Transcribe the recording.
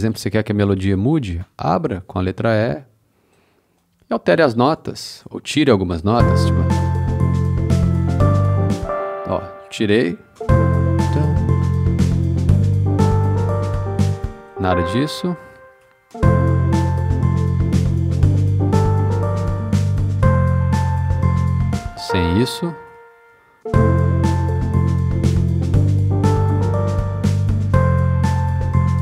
Por exemplo, você quer que a melodia mude? Abra com a letra E e altere as notas, ou tire algumas notas. Tipo... Ó, tirei. Nada disso. Sem isso.